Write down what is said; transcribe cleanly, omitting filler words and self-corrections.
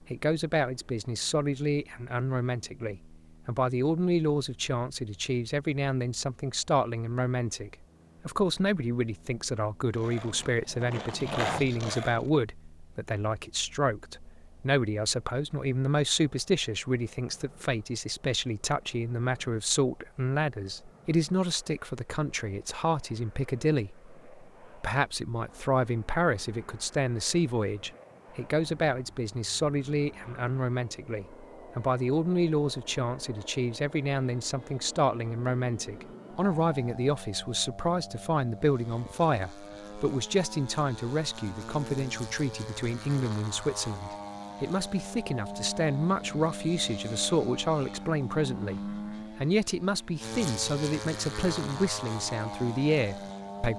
It goes about its business solidly and unromantically, and by the ordinary laws of chance it achieves every now and then something startling and romantic. Of course, nobody really thinks that our good or evil spirits have any particular feelings about wood, that they like it stroked. Nobody, I suppose, not even the most superstitious, really thinks that fate is especially touchy in the matter of salt and ladders. It is not a stick for the country, its heart is in Piccadilly. Perhaps it might thrive in Paris if it could stand the sea voyage. It goes about its business solidly and unromantically, and by the ordinary laws of chance it achieves every now and then something startling and romantic. On arriving at the office, was surprised to find the building on fire, but was just in time to rescue the confidential treaty between England and Switzerland. It must be thick enough to stand much rough usage of a sort which I will explain presently, and yet it must be thin so that it makes a pleasant whistling sound through the air.